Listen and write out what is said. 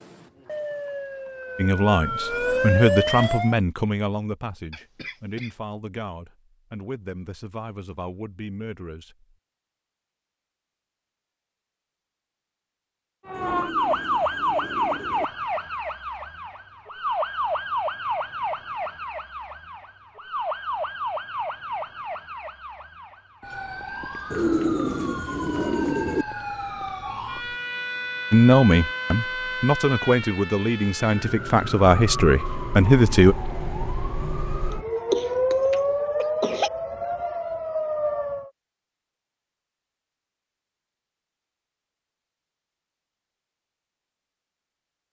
of lights, and heard the tramp of men coming along the passage, and in filed the guard, and with them the survivors of our would-be murderers. Know me, not unacquainted with the leading scientific facts of our history, and hitherto